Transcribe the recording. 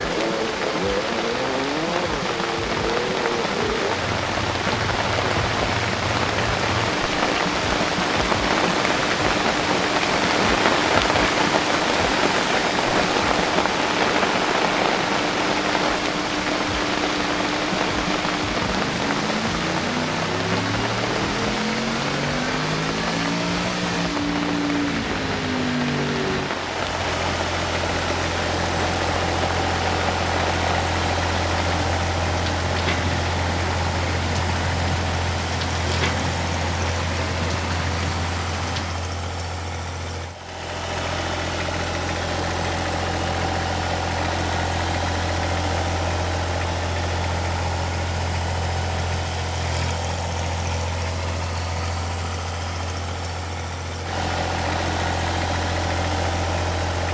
(no speech)